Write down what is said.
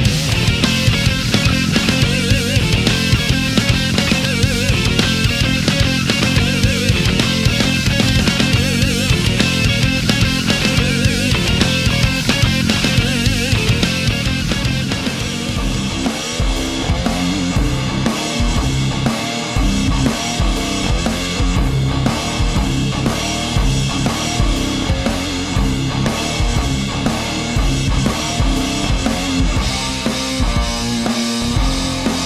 (no speech)